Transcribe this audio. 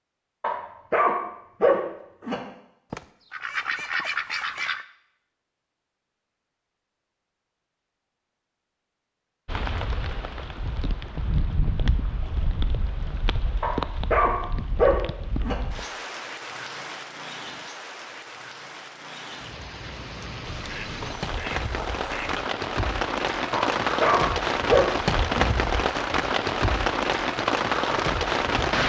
(no speech)